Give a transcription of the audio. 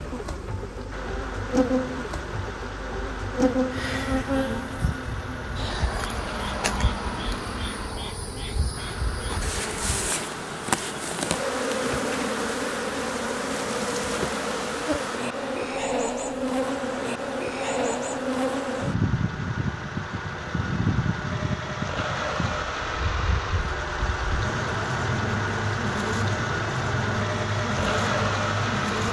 (no speech)